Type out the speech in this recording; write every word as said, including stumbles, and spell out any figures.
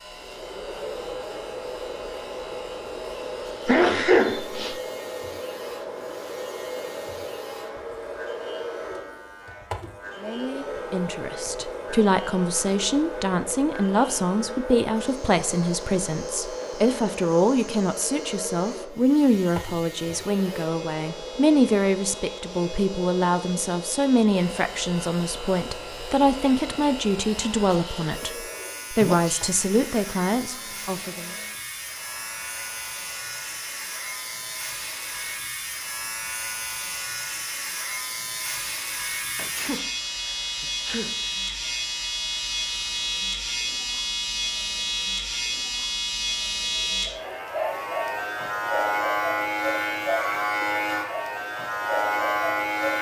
Interest. To like conversation, dancing and love songs would be out of place in his presence. If, after all, you cannot suit yourself, renew your apologies when you go away. Many very respectable people allow themselves so many infractions on this point that I think it my duty to dwell upon it. They rise to salute their clients, offer them...